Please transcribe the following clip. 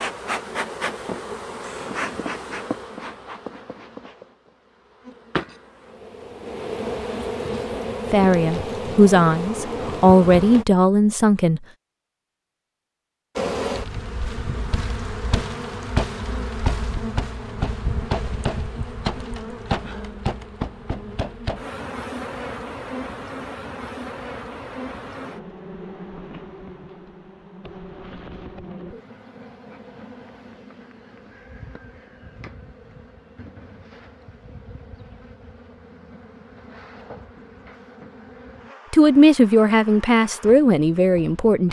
Faria, whose eyes, already dull and sunken, to admit of your having passed through any very important